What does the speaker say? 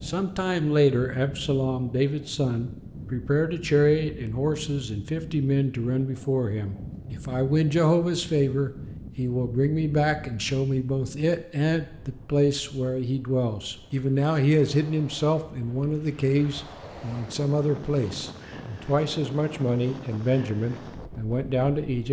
Sometime later, Absalom, David's son, prepared a chariot and horses and 50 men to run before him. If I win Jehovah's favor, he will bring me back and show me both it and the place where he dwells. Even now he has hidden himself in one of the caves or in some other place. And twice as much money and Benjamin, and went down to Egypt.